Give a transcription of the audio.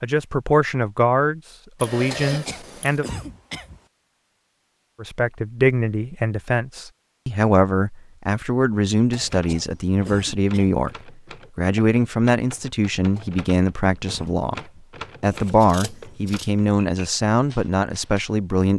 Adjust proportion of guards, of legions, and of respective dignity and defense. However, afterward resumed his studies at the University of New York. Graduating from that institution, he began the practice of law. At the bar, he became known as a sound but not especially brilliant